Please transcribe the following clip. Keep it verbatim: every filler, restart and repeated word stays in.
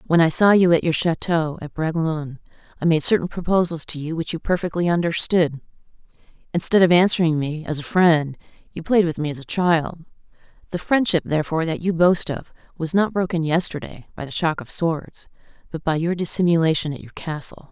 When I saw you at your chateau at Bragelonne, I made certain proposals to you which you perfectly understood. Instead of answering me as a friend, you played with me as a child. The friendship, therefore, that you boast of was not broken yesterday by the shock of swords, but by your dissimulation at your castle.